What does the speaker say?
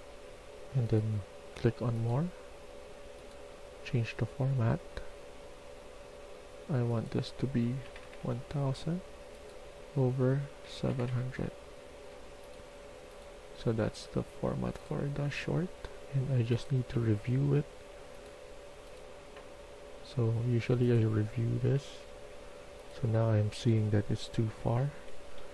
and then click on more, change the format. I want this to be 1000 over 700. So that's the format for the short, and I just need to review it. So usually I review this. So now I'm seeing that it's too far.